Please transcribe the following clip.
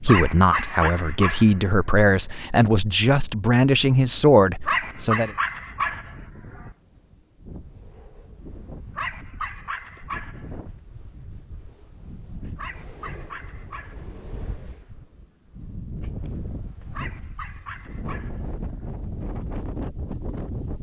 He would not, however, give heed to her prayers, and was just brandishing his sword so that